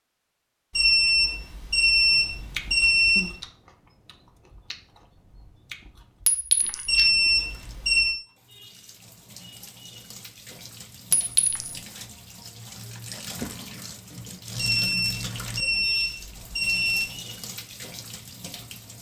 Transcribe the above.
(no speech)